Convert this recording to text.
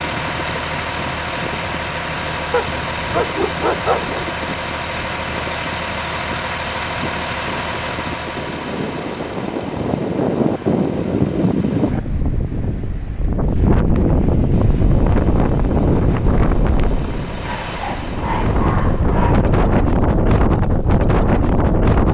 (no speech)